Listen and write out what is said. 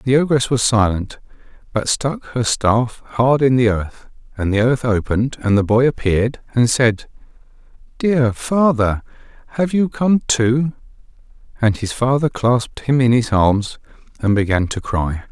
The ogress was silent, but stuck her staff hard in the earth, and the earth opened, and the boy appeared, and said, "Dear father, have you come too?" And his father clasped him in his arms, and began to cry.